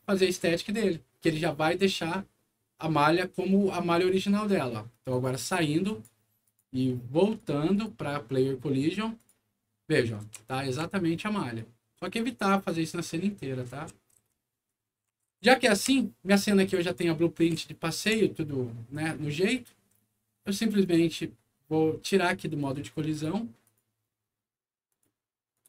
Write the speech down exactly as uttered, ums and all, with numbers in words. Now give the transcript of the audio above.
fazer a estética dele, que ele já vai deixar a malha como a malha original dela. Ó. Então agora saindo e voltando para Player Collision, veja, ó, tá exatamente a malha. Só que evitar fazer isso na cena inteira, tá? Já que é assim, minha cena aqui eu já tenho a blueprint de passeio, tudo, né, no jeito. Eu simplesmente vou tirar aqui do modo de colisão.